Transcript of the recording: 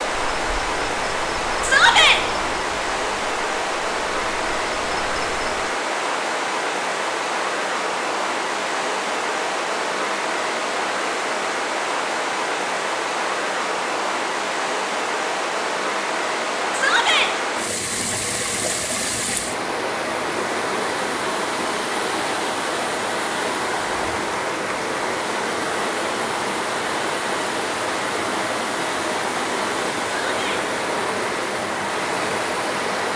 (no speech)